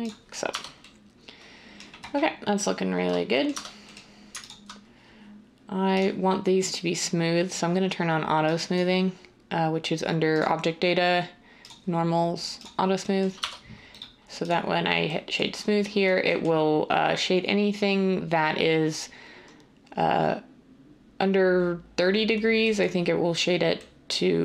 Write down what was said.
like so. Okay, that's looking really good. I want these to be smooth, so I'm going to turn on auto smoothing, which is under object data, normals, auto smooth. So that when I hit shade smooth here, it will shade anything that is under 30 degrees. I think it will shade it to